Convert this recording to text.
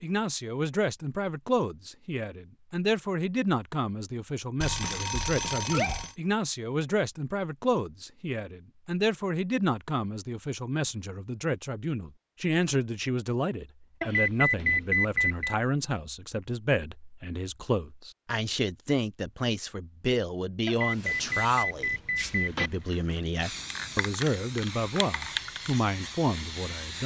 "Ignacio was dressed in private clothes," he added, "and therefore he did not come as the official messenger of the dread tribunal. Ignacio was dressed in private clothes," he added, "and therefore he did not come as the official messenger of the dread tribunal." She answered that she was delighted, and that nothing had been left in her tyrant's house except his bed and his clothes. "I should think the place for Bill would be on the trolley," sneered the bibliomaniac. Reserved and Bavois, whom I informed of what I had done.